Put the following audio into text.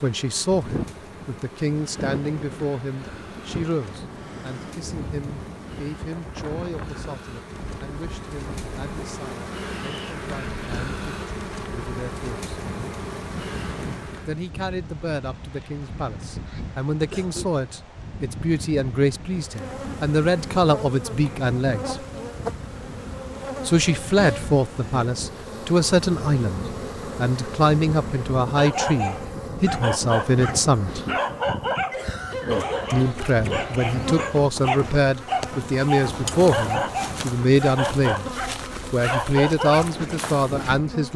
When she saw him, with the king standing before him, she rose, and kissing him, gave him joy of the sultanate, and wished him and his son length of life and victory over their foes. Then he carried the bird up to the king's palace, and when the king saw it, its beauty and grace pleased him, and the red colour of its beak and legs. So she fled forth the palace to a certain island, and climbing up into a high tree, hid herself in its summit. Noon prayer, when he took horse and repaired with the emirs before him to the Maidan plain, where he played at arms with his father and his